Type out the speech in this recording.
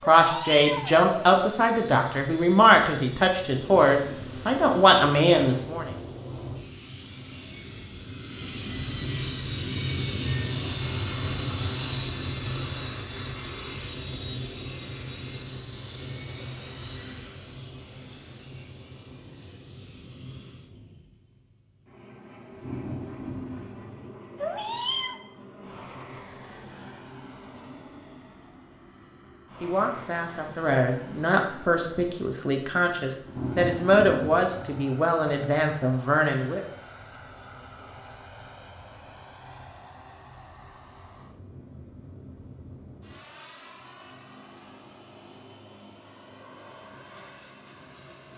Cross Jade jumped up beside the doctor, who remarked as he touched his horse, "I don't want a man this morning." He walked fast up the road, not perspicuously conscious that his motive was to be well in advance of Vernon Whip.